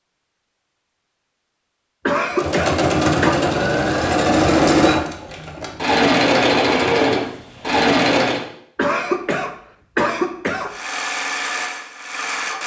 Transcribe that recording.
(no speech)